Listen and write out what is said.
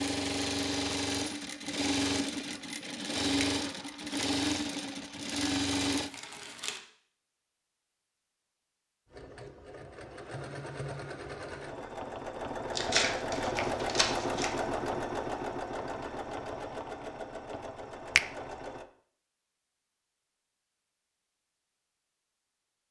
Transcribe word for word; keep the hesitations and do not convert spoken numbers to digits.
(no speech)